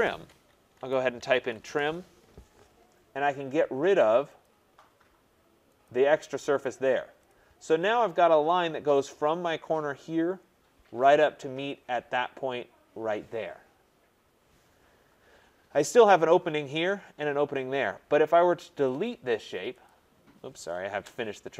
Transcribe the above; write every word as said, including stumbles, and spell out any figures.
trim. I'll go ahead and type in trim, and I can get rid of the extra surface there. So now I've got a line that goes from my corner here right up to meet at that point right there. I still have an opening here and an opening there, but if I were to delete this shape, oops, sorry, I have to finish the trim.